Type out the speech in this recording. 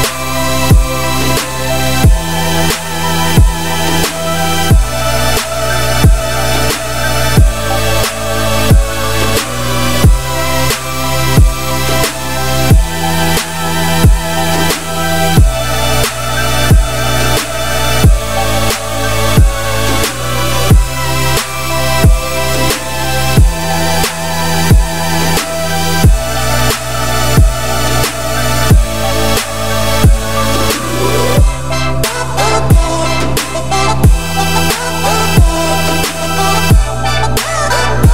(no speech)